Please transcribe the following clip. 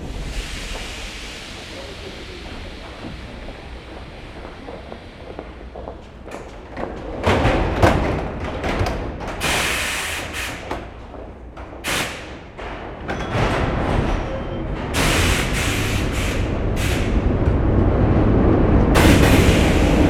(no speech)